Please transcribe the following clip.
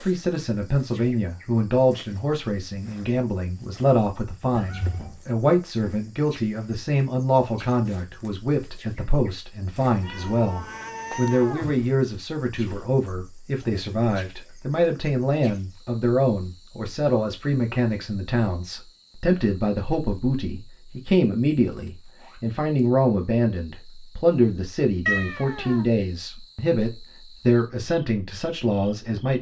Every citizen of Pennsylvania who indulged in horse racing and gambling was let off with a fine. A white servant guilty of the same unlawful conduct was whipped at the post and fined as well. When their weary years of servitude were over, if they survived, they might obtain land of their own or settle as free mechanics in the towns. Tempted by the hope of booty, he came immediately, and finding Rome abandoned, plundered the city during 14 days, prohibit their assenting to such laws as might